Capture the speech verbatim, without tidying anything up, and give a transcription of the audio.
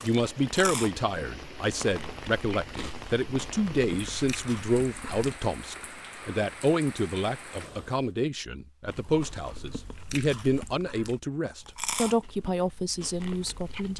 "You must be terribly tired," I said, recollecting that it was two days since we drove out of Tomsk, and that owing to the lack of accommodation at the post houses, we had been unable to rest. Not occupy offices in New Scotland.